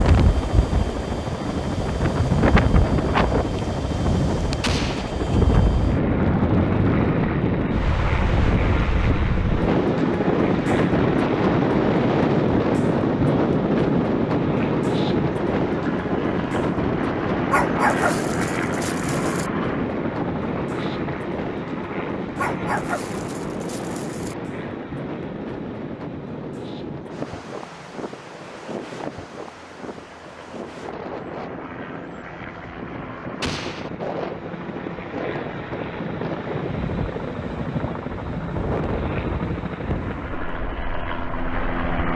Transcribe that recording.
(no speech)